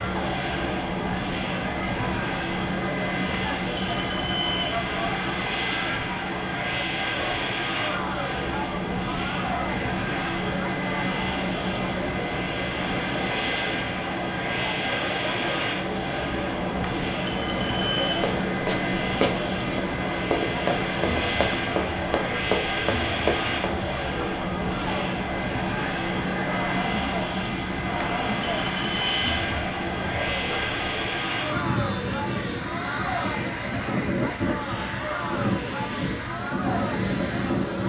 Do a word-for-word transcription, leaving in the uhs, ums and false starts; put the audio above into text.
(no speech)